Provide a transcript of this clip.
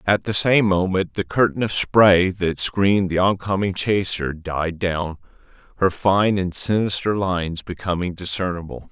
At the same moment, the curtain of spray that screened the oncoming chaser died down, her fine and sinister lines becoming discernible.